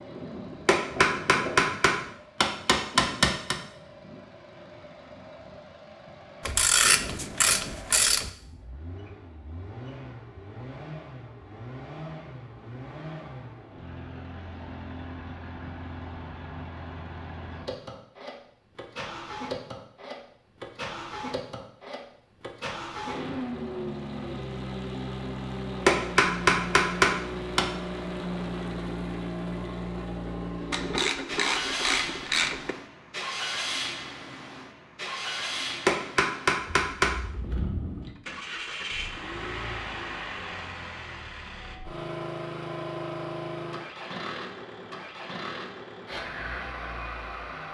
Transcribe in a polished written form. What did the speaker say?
(no speech)